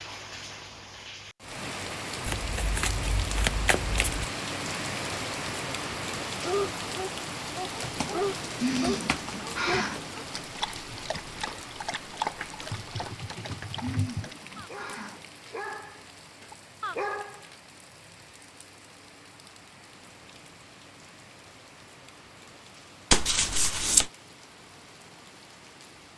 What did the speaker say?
(no speech)